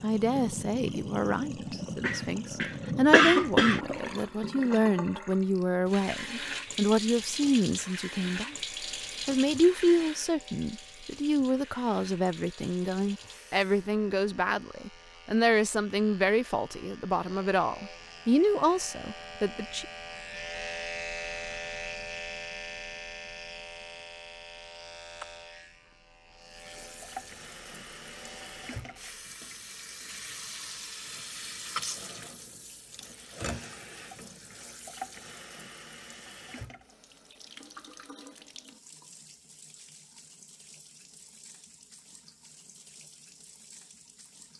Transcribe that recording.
I dare say you are right, said the Sphinx, and I don't wonder that what you learned when you were away, and what you have seen since you came back, has made you feel certain that you were the cause of everything going. Everything goes badly, and there is something very faulty at the bottom of it all. You knew also that the